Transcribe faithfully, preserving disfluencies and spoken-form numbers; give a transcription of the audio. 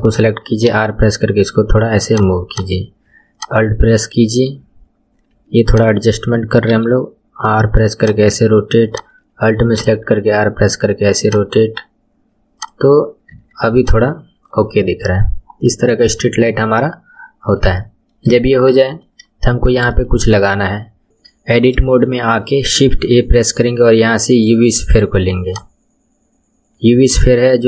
को सेलेक्ट कीजिए, are press करके इसको थोड़ा ऐसे मूव कीजिए, अल्ट प्रेस कीजिए, ये थोड़ा एडजस्टमेंट कर रहे हैं हम लोग, आर प्रेस करके ऐसे रोटेट, अल्ट में सेलेक्ट करके आर प्रेस करके ऐसे रोटेट, तो अभी थोड़ा ओके दिख रहा है। इस तरह का स्ट्रीट लाइट हमारा होता है। जब ये हो जाए तो हमको यहाँ पे कुछ लगाना है। एडिट मोड में आके शिफ्ट ए प्रेस करेंगे और यहाँ से यूवी स्फीयर को लेंगे। यूवी स्फीयर है जो